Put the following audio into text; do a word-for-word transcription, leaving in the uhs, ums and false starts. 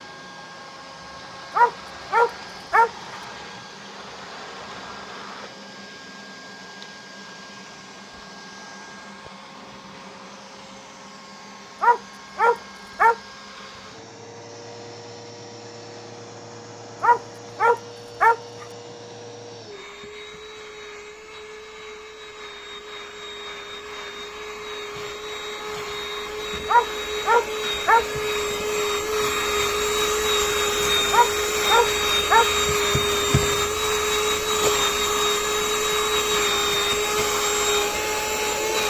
(no speech)